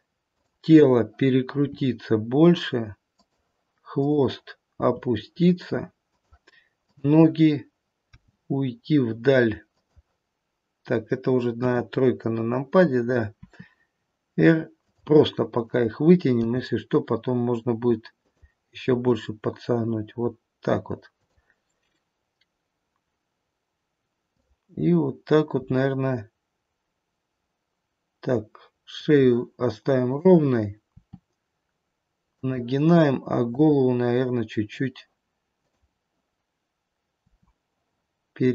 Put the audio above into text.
тело перекрутится больше, хвост опуститься, ноги уйти вдаль. Так, это уже тройка на нампаде, да. R. Просто пока их вытянем, если что, потом можно будет еще больше подсогнуть. Вот так вот. И вот так вот, наверное. Так, шею оставим ровной. Нагинаем, а голову, наверное, чуть-чуть